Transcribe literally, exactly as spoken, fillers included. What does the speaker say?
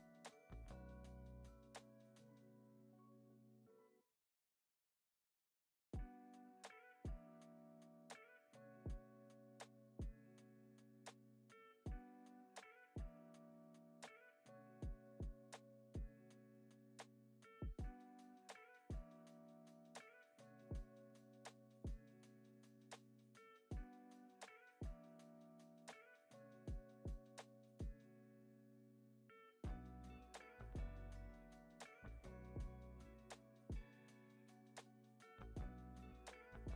(no speech)